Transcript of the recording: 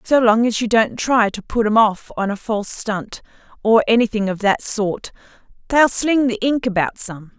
so long as you don't try to put 'em off on a false stunt, or anything of that sort. They'll sling the ink about some.